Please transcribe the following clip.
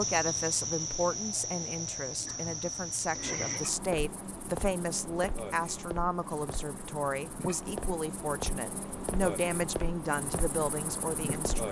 edifice of importance and interest in a different section of the state, the famous Lick Astronomical Observatory was equally fortunate, no damage being done to the buildings or the instruments.